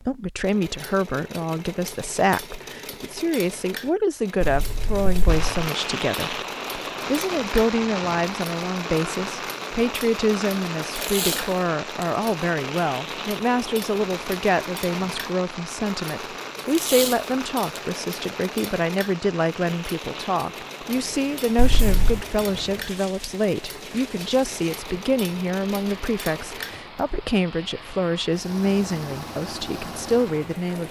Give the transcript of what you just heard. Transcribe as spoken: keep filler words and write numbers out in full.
Oh, betray me to Herbert, or I'll give us the sack. But seriously, what is the good of throwing boys so much together? Isn't it building their lives on a wrong basis? Patriotism and esprit de corps are all very well, but masters a little forget that they must grow from sentiment. We say let them talk, persisted Ricky, but I never did like letting people talk. You see, the notion of good fellowship develops late. You can just see its beginning here among the prefects. Up at Cambridge it flourishes amazingly. Most you can still read the name of